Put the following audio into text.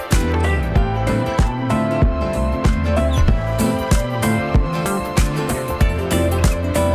(no speech)